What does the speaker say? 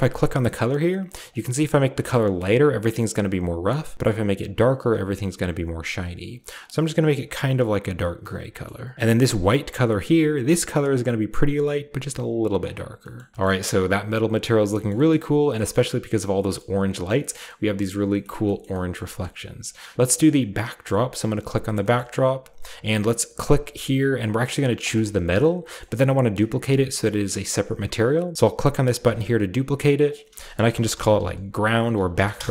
If I click on the color here, you can see if I make the color lighter, everything's going to be more rough, but if I make it darker, everything's going to be more shiny. So I'm just going to make it kind of like a dark gray color. And then this white color here, this color is going to be pretty light, but just a little bit darker. All right, so that metal material is looking really cool, and especially because of all those orange lights, we have these really cool orange reflections. Let's do the backdrop. So I'm going to click on the backdrop, and let's click here, and we're actually going to choose the metal, but then I want to duplicate it so that it is a separate material. So I'll click on this button here to duplicate it, and I can just call it like ground or backdrop